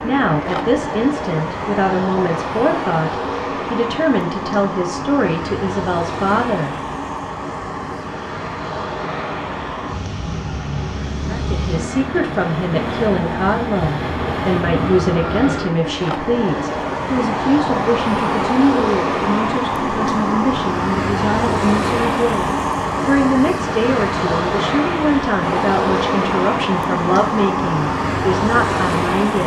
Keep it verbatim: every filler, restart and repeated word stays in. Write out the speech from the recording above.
Now, at this instant, without a moment's forethought, he determined to tell his story to Isabel's father. He a secret from him at Killancodlem, and might use it against him if she pleased. He was accused of wishing to continue the war in answer to the personal ambition and the desire of military glory. During the next day or two, the shooting went on without much interruption from love-making. It was not high-minded.